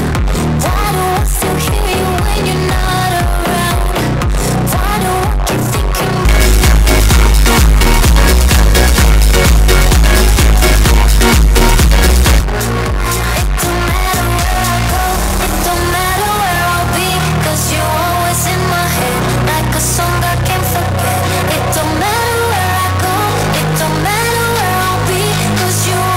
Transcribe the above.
(no speech)